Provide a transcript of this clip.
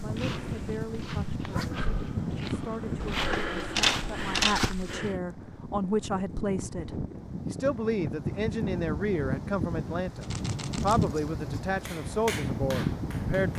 My lips had barely touched hers. She started to approach and snatched up my hat from the chair on which I had placed it. He still believed that the engine in their rear had come from Atlanta, probably with a detachment of soldiers aboard, prepared